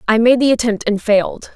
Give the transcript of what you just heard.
I made the attempt and failed.